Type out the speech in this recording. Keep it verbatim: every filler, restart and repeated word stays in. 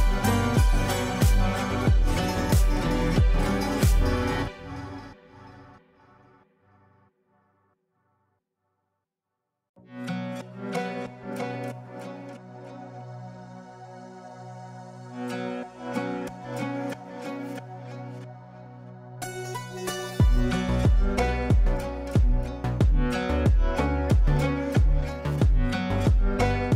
(no speech)